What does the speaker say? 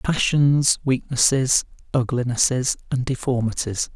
passions, weaknesses, uglinesses and deformities.